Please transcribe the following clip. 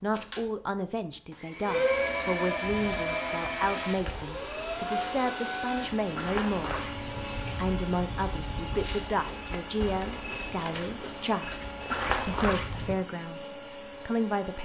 Not all unavenged did they die, for with Luneville fell Alf Mason to disturb the Spanish main no more, and among others who bit the dust were Gio, Scowry, Chaps, and killed the fairground, coming by the